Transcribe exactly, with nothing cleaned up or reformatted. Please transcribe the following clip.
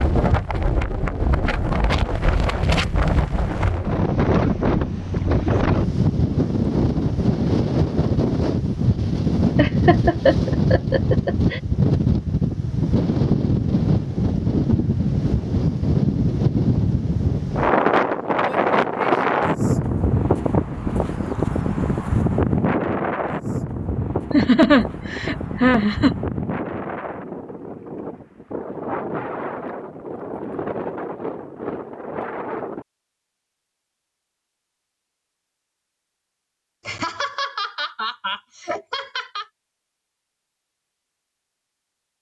(no speech)